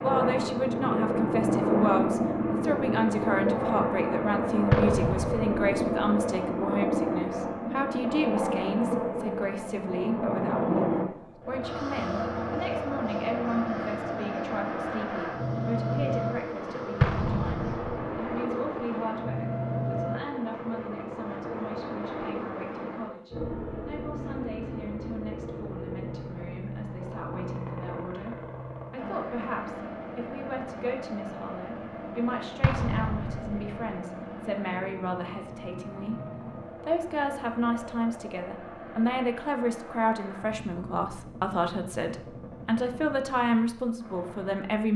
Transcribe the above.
Although she would not have confessed it for worlds, the throbbing undercurrent of heartbreak that ran through the music was filling Grace with unmistakable homesickness. "How do you do, Miss Gaines?" said Grace civilly, but without warmth. "Won't you come in?" The next morning everyone confessed to being a trifle sleepy, though it appeared at breakfast at the usual time. It means awfully hard work, but it'll earn enough money next summer to almost finish paying her way to college. No more Sundays here until next fall, lamented Miriam as they sat waiting for their order. "I thought perhaps, if we were to go to Miss Harlow, we might straighten out matters and be friends," said Mary rather hesitatingly. "Those girls have nice times together, and they are the cleverest crowd in the freshman class," Arthur had said, "and I feel that I am responsible for them every